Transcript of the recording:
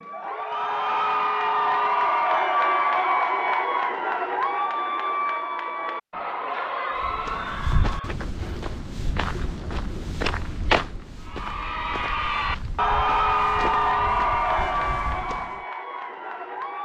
(no speech)